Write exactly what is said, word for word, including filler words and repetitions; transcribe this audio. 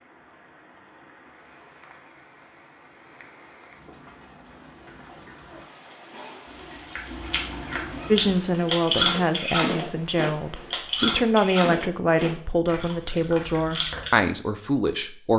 Visions in a world that has Agnes and Gerald. He turned on the electric light and pulled open the table drawer. Wise or foolish, or